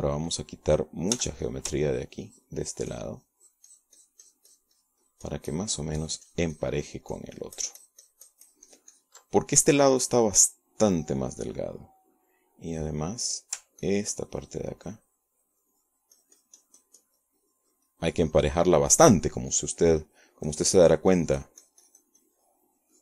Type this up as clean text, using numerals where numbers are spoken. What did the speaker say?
Ahora vamos a quitar mucha geometría de aquí, de este lado, para que más o menos empareje con el otro. Porque este lado está bastante más delgado. Y además, esta parte de acá hay que emparejarla bastante, como usted se dará cuenta